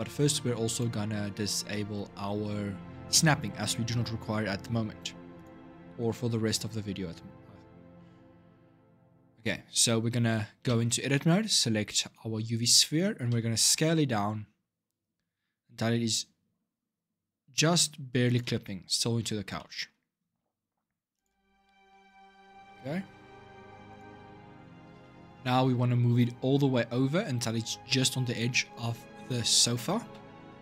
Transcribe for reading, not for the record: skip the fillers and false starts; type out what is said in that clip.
But first, we're also gonna disable our snapping, as we do not require it at the moment, or for the rest of the video at the moment. Okay, so we're gonna go into edit mode, select our UV sphere, and we're gonna scale it down until it is just barely clipping still into the couch. Okay. Now we want to move it all the way over until it's just on the edge of the sofa.